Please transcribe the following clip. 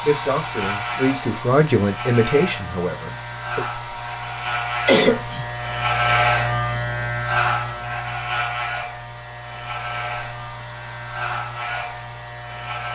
This doctrine leads to fraudulent imitation, however.